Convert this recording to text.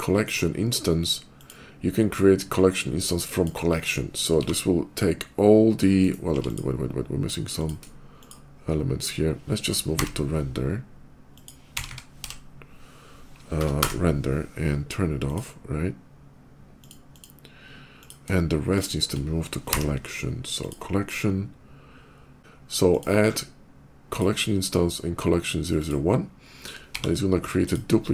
collection instance, you can create collection instance from collection. So this will take all the, well, wait, we're missing some elements here. Let's just move it to render. Render and turn it off, right? And the rest needs to move to collection. So collection. So add collection instance in collection 001. And it's going to create a duplicate